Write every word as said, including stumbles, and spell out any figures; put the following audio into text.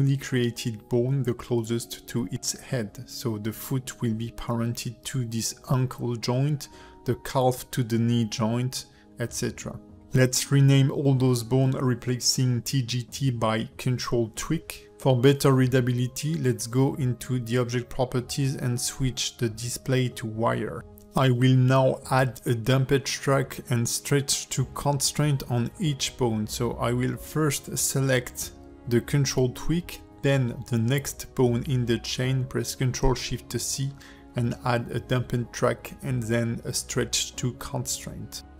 newly created bone the closest to its head, so the foot will be parented to this ankle joint, the calf to the knee joint, et cetera. Let's rename all those bones replacing T G T by Control Tweak. For better readability, let's go into the object properties and switch the display to wire. I will now add a dampage track and stretch to constraint on each bone. So I will first select the Control Tweak, then the next bone in the chain, press Control Shift C and add a dampened track and then a stretch to constraint.